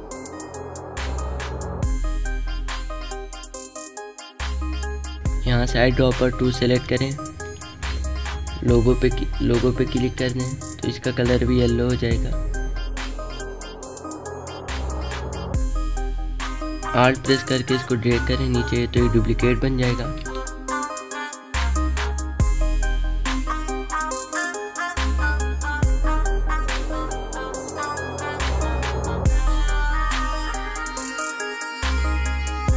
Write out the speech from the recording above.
यहाँ से eye dropper 2 select करें, लोगो पे क्लिक कर दें तो इसका कलर भी येलो हो जाएगा। आल्ट प्रेस करके इसको ड्रैग करें नीचे तो ये डुप्लीकेट बन जाएगा।